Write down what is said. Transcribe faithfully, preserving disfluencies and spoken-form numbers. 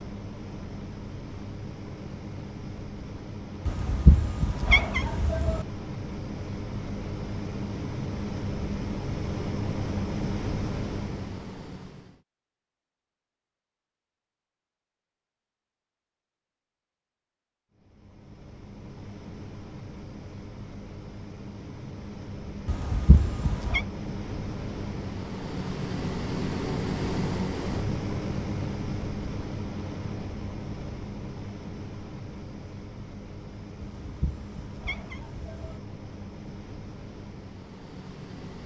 (no speech)